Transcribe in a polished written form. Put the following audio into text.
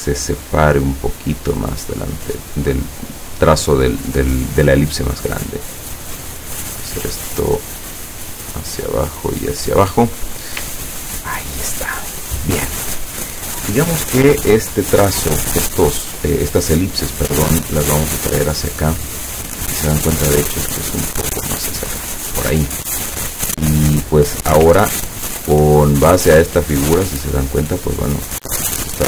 se separe un poquito más delante del trazo de la elipse más grande. Hacer esto hacia abajo y hacia abajo. Ahí está. Bien. Digamos que este trazo, estas elipses, perdón, las vamos a traer hacia acá. Y se dan cuenta, de hecho, que es un poco más hacia acá, por ahí. Y pues ahora, con base a esta figura, si se dan cuenta, pues bueno, está